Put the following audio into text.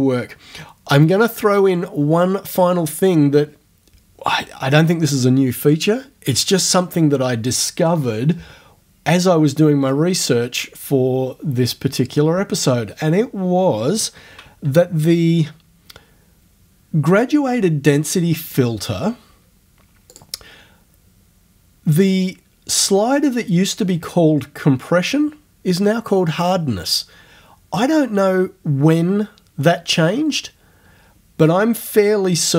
work. I'm going to throw in one final thing that I don't think this is a new feature. It's just something that I discovered as I was doing my research for this particular episode. And it was that the graduated density filter, the slider that used to be called compression is now called hardness. I don't know when that changed, but I'm fairly certain